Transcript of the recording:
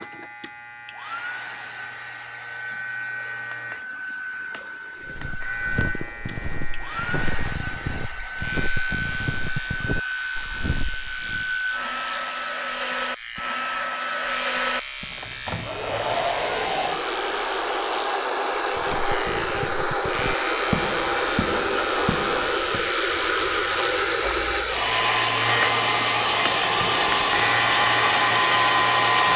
(no speech)